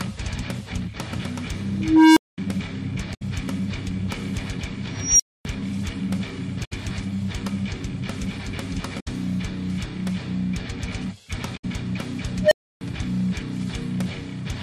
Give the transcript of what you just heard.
(no speech)